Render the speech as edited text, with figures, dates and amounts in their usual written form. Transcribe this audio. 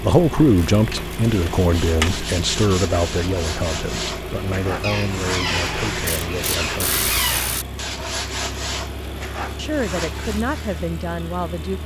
The whole crew jumped into the corn bin and stirred about their yellow contents, but neither Ellen, Ray, nor Cocan was untouched. Sure that it could not have been done while the Duke